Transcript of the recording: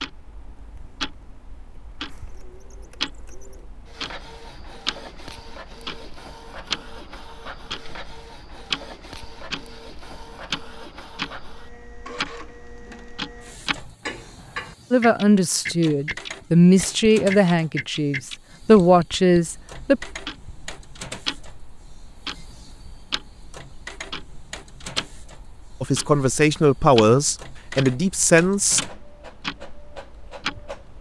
Oliver understood the mystery of the handkerchiefs, the watches, the of his conversational powers, and a deep sense